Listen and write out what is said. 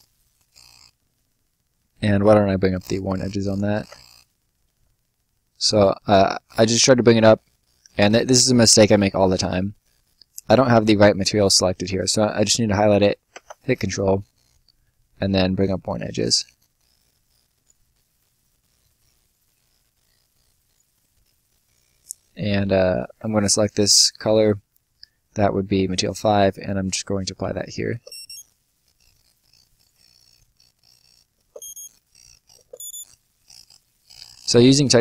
And why don't I bring up the worn edges on that? So I just tried to bring it up, and this is a mistake I make all the time. I don't have the right material selected here, so I just need to highlight it, hit Control, and then bring up worn edges. And I'm going to select this color. That would be material 5, and I'm just going to apply that here. So using